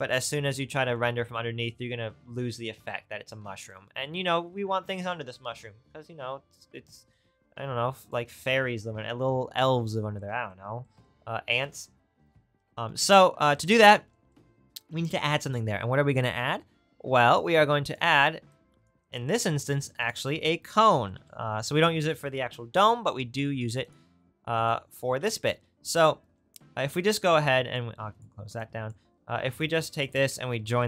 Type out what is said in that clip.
but as soon as you try to render from underneath, you're gonna lose the effect that it's a mushroom. And you know, we want things under this mushroom because you know it's I don't know, like fairies live under, little elves live under there. I don't know, ants. So to do that, we need to add something there. And what are we gonna add? Well, we are going to add, in this instance, actually a cone. So we don't use it for the actual dome, but we do use it for this bit. So if we just go ahead and I'll close that down. If we just take this and we join